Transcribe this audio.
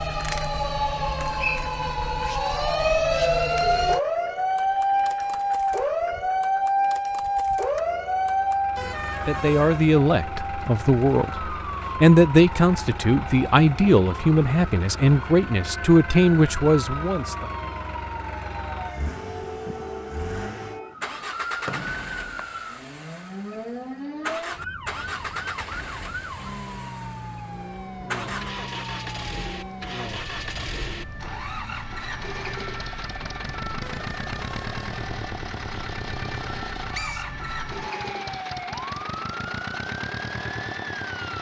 That they are the elect of the world, and that they constitute the ideal of human happiness and greatness, to attain which was once the...